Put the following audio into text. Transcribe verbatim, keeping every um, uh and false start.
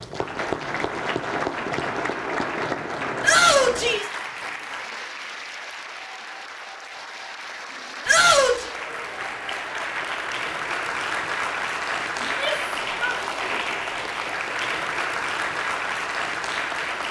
Oh, jeez!